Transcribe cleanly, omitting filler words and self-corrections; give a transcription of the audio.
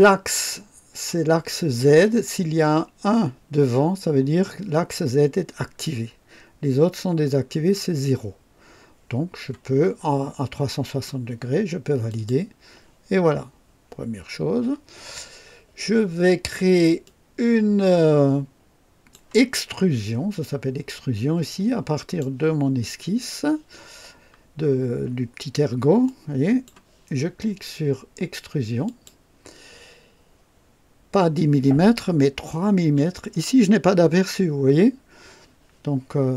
L'axe, c'est l'axe Z. S'il y a un 1 devant, ça veut dire que l'axe Z est activé. Les autres sont désactivés, c'est 0. Donc je peux, à 360 degrés, je peux valider. Et voilà, première chose. Je vais créer une extrusion, ça s'appelle extrusion ici, à partir de mon esquisse, du petit ergot. Voyez, je clique sur extrusion. Pas 10 mm, mais 3 mm. Ici, je n'ai pas d'aperçu, vous voyez. Donc,